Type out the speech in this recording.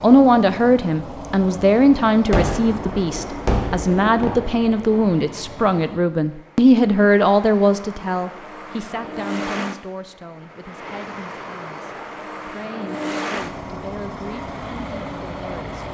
Onawandah heard him, and was there in time to receive the beast, as mad with the pain of the wound it sprung at Reuben. When he had heard all there was to tell, he sat down upon his doorstone with his head in his hands, praying to bear grief and heat for words